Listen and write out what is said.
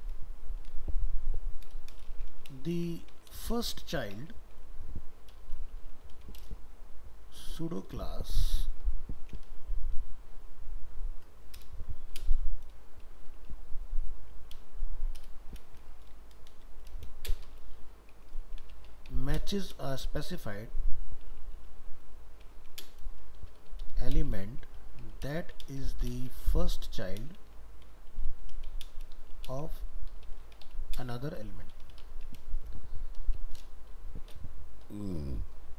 the first child pseudo class matches a specified element that is the first child of another element.